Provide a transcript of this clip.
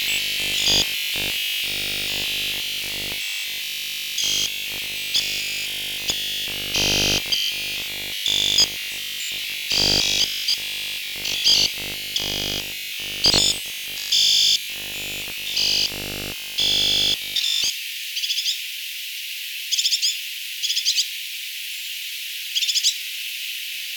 (no speech)